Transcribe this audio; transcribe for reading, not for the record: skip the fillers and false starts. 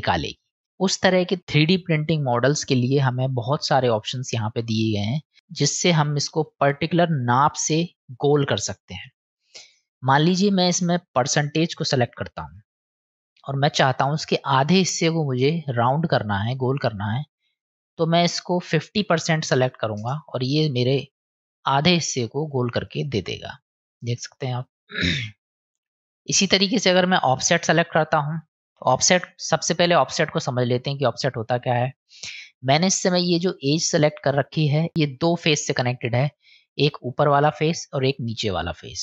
निकालेगी। उस तरह के 3D प्रिंटिंग मॉडल्स के लिए हमें बहुत सारे ऑप्शंस यहाँ पे दिए गए हैं, जिससे हम इसको पर्टिकुलर नाप से गोल कर सकते हैं। मान लीजिए मैं इसमें परसेंटेज को सेलेक्ट करता हूँ और मैं चाहता हूँ इसके आधे हिस्से को मुझे राउंड करना है, गोल करना है, तो मैं इसको 50% सेलेक्ट करूँगा और ये मेरे आधे हिस्से को गोल करके दे देगा, देख सकते हैं आप। इसी तरीके से अगर मैं ऑफसेट सेलेक्ट करता हूँ, ऑफसेट, सबसे पहले ऑफसेट को समझ लेते हैं कि ऑफसेट होता क्या है। मैंने इस समय ये जो एज सेलेक्ट कर रखी है, ये 2 फेस से कनेक्टेड है, एक ऊपर वाला फेस और एक नीचे वाला फेस।